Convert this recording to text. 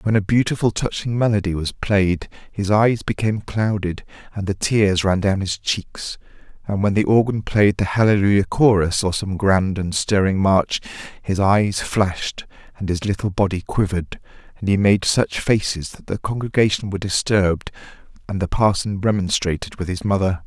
When a beautiful touching melody was played, his eyes became clouded, and the tears ran down his cheeks. And when the organ played the Hallelujah chorus or some grand and stirring march, his eyes flashed, and his little body quivered, and he made such faces that the congregation were disturbed, and the parson remonstrated with his mother.